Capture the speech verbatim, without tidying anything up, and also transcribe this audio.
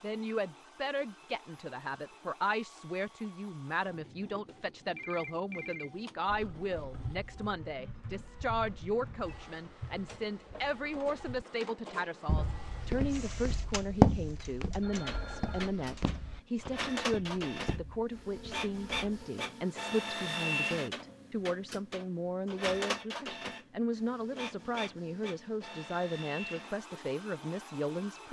Then you had better get into the habit, for I swear to you, madam, if you don't fetch that girl home within the week, I will, next Monday, discharge your coachman and send every horse in the stable to Tattersall's. Turning the first corner he came to, and the next, and the next, he stepped into a mews, the court of which seemed empty, and slipped behind the gate, to order something more in the way of refreshment, and was not a little surprised when he heard his host desire the man to request the favor of Miss Yoland's